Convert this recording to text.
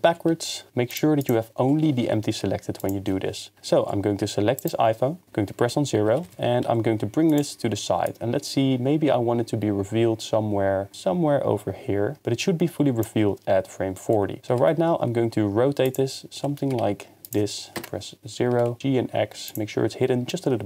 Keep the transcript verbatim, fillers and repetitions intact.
backwards. Make sure that you have only the empty selected when you do this. So I'm going to select this iPhone, going to press on zero, and I'm going to bring this to the side. And let's see, maybe I want it to be revealed somewhere, somewhere over here, but it should be fully revealed at frame forty. So right now I'm going to rotate this something like this, press zero, G and X, make sure it's hidden just a little